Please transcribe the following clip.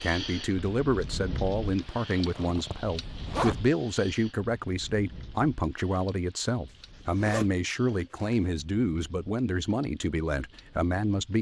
"Can't be too deliberate," said Paul, "in parting with one's pelt. With bills, as you correctly state, I'm punctuality itself. A man may surely claim his dues, but when there's money to be lent, a man must be